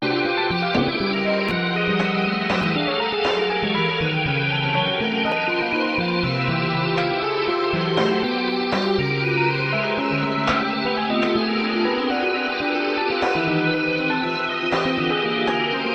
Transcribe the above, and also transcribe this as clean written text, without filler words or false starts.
(no speech)